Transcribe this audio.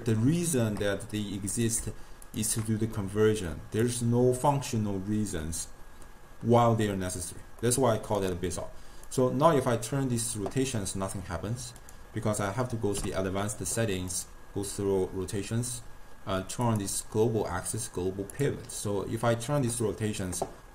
The reason that they exist is to do the conversion. There's no functional reasons while they are necessary. That's why I call that a Bezoar. So now if I turn these rotations, nothing happens because I have to go to the advanced settings, go through rotations, turn this global axis, global pivot. So if I turn these rotations,